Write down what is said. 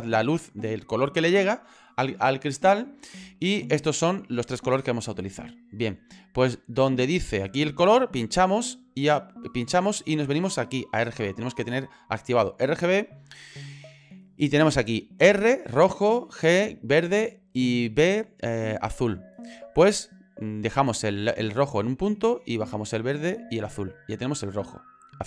la luz del color que le llega al cristal, y estos son los 3 colores que vamos a utilizar. Bien, pues donde dice aquí el color, pinchamos y nos venimos aquí a RGB. Tenemos que tener activado RGB y tenemos aquí R rojo, G verde y B azul. Pues dejamos el rojo en un punto y bajamos el verde y el azul. Ya tenemos el rojo.